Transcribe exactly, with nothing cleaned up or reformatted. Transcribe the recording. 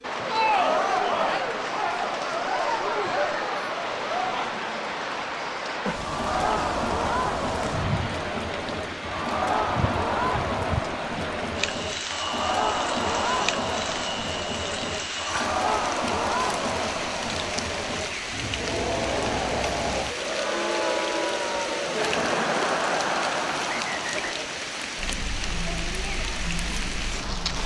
(no speech)